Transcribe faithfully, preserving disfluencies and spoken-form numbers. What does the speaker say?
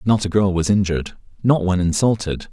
Not a girl was injured, not one insulted.